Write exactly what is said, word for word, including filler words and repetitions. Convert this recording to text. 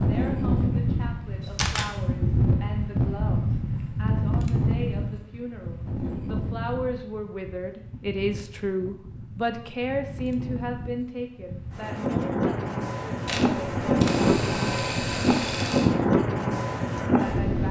There hung the chaplet of flowers and the glove, as on the day of the funeral. The flowers were withered, it is true, but care seemed to have been taken that no rust should settle upon the object of its love, that had